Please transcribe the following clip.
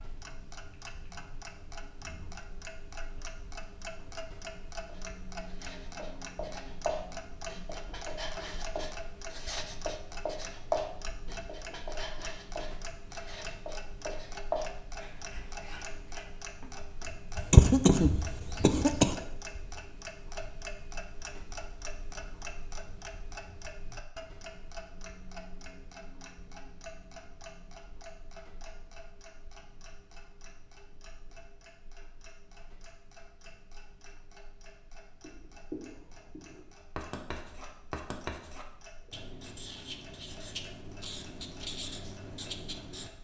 (no speech)